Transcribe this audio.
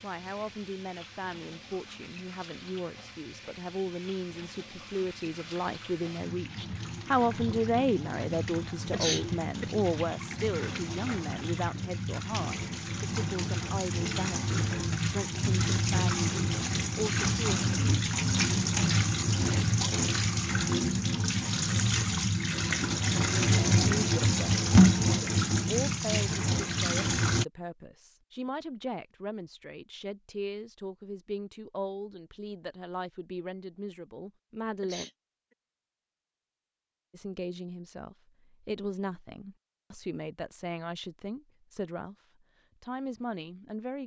Why, how often do men of family and fortune, who haven't your excuse, but have all the means and superfluities of life within their reach, how often do they marry their daughters to old men, or, worse still, to young men without heads or hearts, to tickle some idle vanity, rent things of value, or secure all fail to stick directly to the purpose. She might object, remonstrate, shed tears, talk of his being too old, and plead that her life would be rendered miserable. Madeleine disengaging himself. It was nothing. Us who made that saying, I should think, said Ralph. Time is money, and very